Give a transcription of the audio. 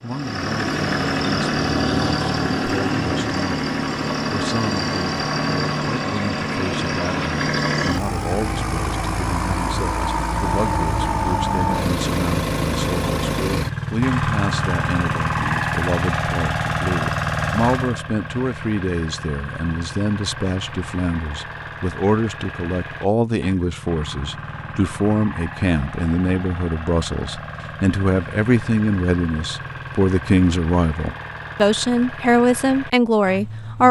One of the for some, quite the interface of that and not at all disposed to giving themselves the luxuries with which they had been surrounded in Soho Square, William passed that interval in his beloved Port Blue. Marlborough spent 2 or 3 days there and was then dispatched to Flanders with orders to collect all the English forces to form a camp in the neighborhood of Brussels and to have everything in readiness for the king's arrival. Devotion, heroism, and glory